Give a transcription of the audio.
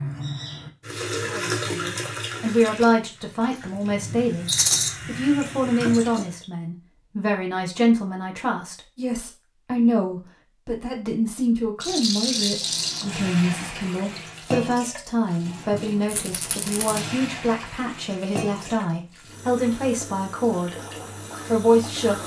And we are obliged to fight them almost daily. If you have fallen in with honest men, very nice gentlemen, I trust. Yes, I know, but that didn't seem to occur in my wit, returned Mrs. Kimball. For the first time, Beverly noticed that he wore a huge black patch over his left eye, held in place by a cord. Her voice shook